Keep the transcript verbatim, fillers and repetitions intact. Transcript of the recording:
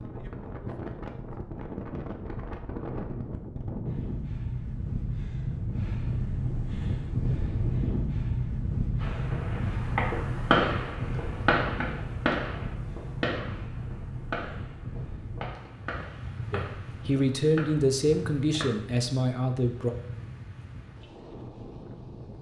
He returned in the same condition as my other brother.